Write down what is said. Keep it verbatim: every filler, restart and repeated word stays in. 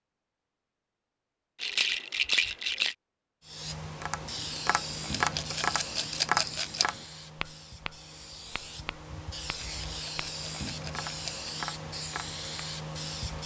(no speech)